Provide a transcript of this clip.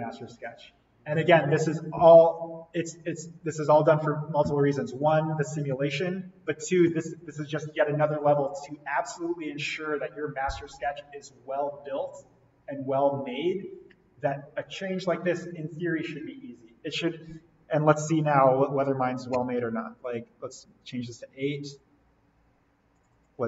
master sketch. And again, this is all this is all done for multiple reasons. One, the simulation, but two, this is just yet another level to absolutely ensure that your master sketch is well built and well made, that a change like this in theory should be easy. It should, and let's see now whether mine's well made or not. Like, let's change this to 8.